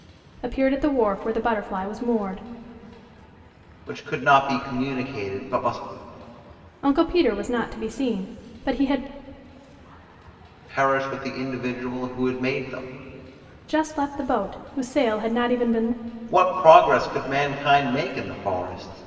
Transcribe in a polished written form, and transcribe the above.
appeared at the wharf where the Butterfly was moored. Which could not be communicated, but must... Uncle Peter was not to be seen, but he had perished with the individual who had made them. Just left the boat, whose sail had not even been... What progress could mankind make in the forests?